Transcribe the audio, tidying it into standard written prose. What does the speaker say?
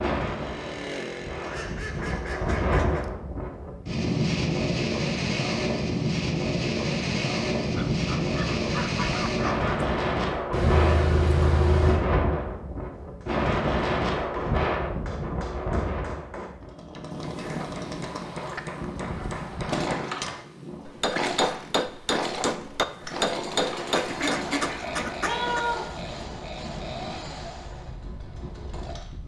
(no speech)